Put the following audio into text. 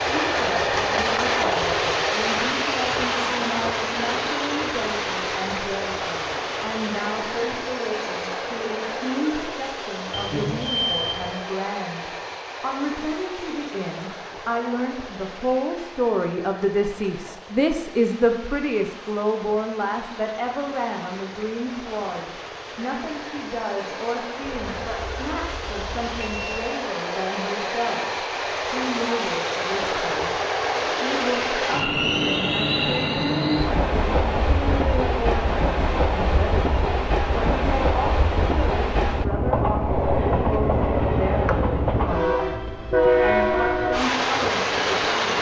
Exactly, and deep talk is about naturally tensing and clarity, and now perspiration through a keen perception of the beautiful and grand. On returning to the inn, I learned the full story of the deceased. This is the prettiest low-born lass that ever ran on the green sward. Nothing she does or seems but snaps for something greater than herself. She knew this place. We looked up and clearly saw something beforehand and weathered it, for we had often heard his brother officers boast of their knowledge of life, and hearts turned colour at the sound.